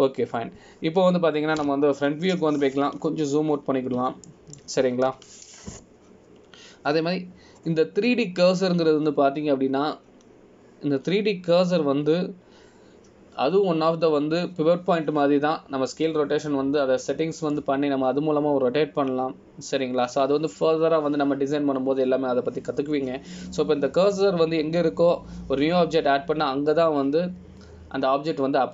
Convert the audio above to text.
Okay fine. இப்போ வந்து பார்த்தீங்கன்னா நம்ம வந்து ஃப்ரண்ட் வியூக்கு வந்து போய்க்கலாம், கொஞ்சம் ஜூம் அவுட் பண்ணிக்கலாம் சரிங்களா. அதே மாதிரி இந்த 3D கர்சருங்கிறது வந்து பார்த்தீங்க அப்படின்னா இந்த 3D கர்சர் வந்து அதுவும் ஒன் ஆஃப் த வந்து பிவட் பாயிண்ட் மாதிரி தான். நம்ம ஸ்கேல் ரொட்டேஷன் வந்து அதை செட்டிங்ஸ் வந்து பண்ணி நம்ம அது மூலமாக ரொட்டேட் பண்ணலாம் சரிங்களா. ஸோ அது வந்து ஃபர்தராக வந்து நம்ம டிசைன் பண்ணும்போது எல்லாமே அதை பற்றி கற்றுக்குவீங்க. ஸோ இப்போ இந்த கர்சர் வந்து எங்கே இருக்கோ ஒரு நியூ ஆப்ஜெக்ட் ஆட் பண்ணால் அங்கே தான் வந்து அந்த ஆப்ஜெக்ட் வந்து